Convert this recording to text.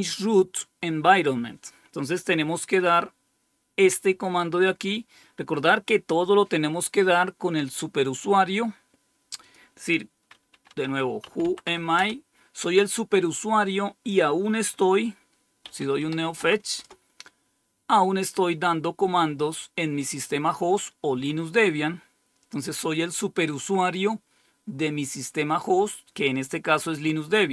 root environment. Entonces tenemos que dar este comando de aquí. Recordar que todo lo tenemos que dar con el superusuario. Es decir, de nuevo, who am I? Soy el superusuario y aún estoy, si doy un neofetch, aún estoy dando comandos en mi sistema host o Linux Debian. Entonces soy el superusuario de mi sistema host, que en este caso es Linux Debian.